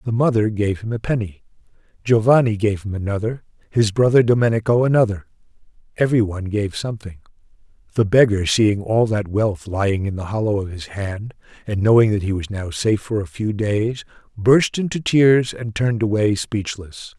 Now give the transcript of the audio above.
The mother gave him a penny. Giovanni gave him another, his brother Domenico another. Everyone gave something. The beggar, seeing all that wealth lying in the hollow of his hand, and knowing that he was now safe for a few days, burst into tears and turned away speechless.